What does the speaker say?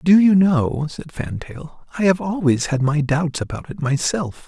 "Do you know," said Fantail, "I have always had my doubts about it myself.